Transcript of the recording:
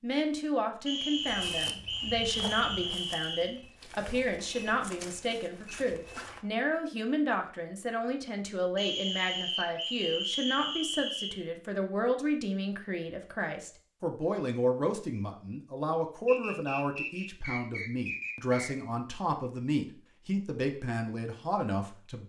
Men too often confound them. They should not be confounded. Appearance should not be mistaken for truth. Narrow human doctrines that only tend to elate and magnify a few should not be substituted for the world-redeeming creed of Christ. For boiling or roasting mutton, allow 1/4 of an hour to each pound of meat, dressing on top of the meat. Heat the bake pan lid hot enough to